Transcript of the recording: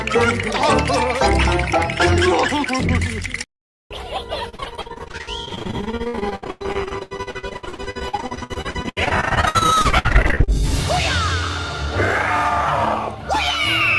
(no speech)